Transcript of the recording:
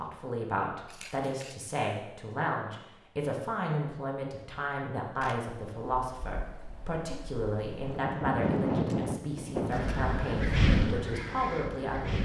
thoughtfully about, that is to say, to lounge, is a fine employment of time in the eyes of the philosopher, particularly in that rather illegitimate species of campaign, which is probably